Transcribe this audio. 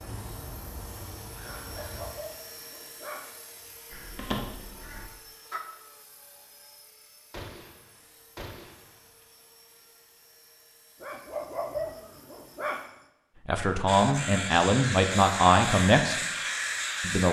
After Tom and Alan, Mike Not I come next.